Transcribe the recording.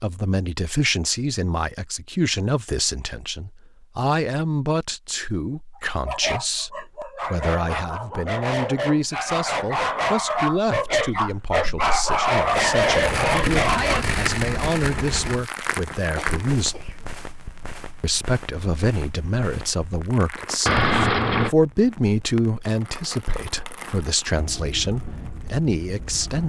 of the many deficiencies in my execution of this intention, I am but too conscious. Whether I have been in any degree successful must be left to the impartial decision of such a public as may honor this work with their perusal, irrespective of any demerits of the work itself. Forbid me to anticipate for this translation any extension